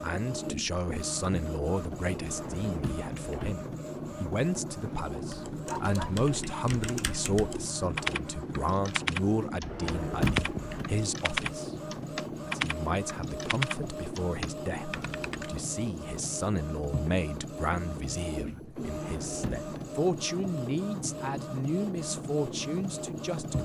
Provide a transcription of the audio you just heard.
and to show his son-in-law the great esteem he had for him, he went to the palace, and most humbly besought the Sultan to grant Nur ad-Din Ali his office, that he might have the comfort before his death to see his son-in-law made Grand Vizier in his stead. Fortune needs add new misfortunes to just